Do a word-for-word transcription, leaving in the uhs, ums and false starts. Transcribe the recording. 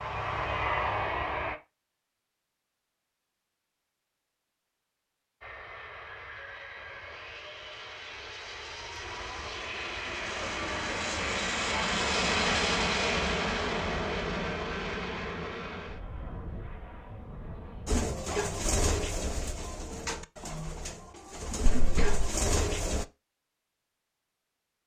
(no speech)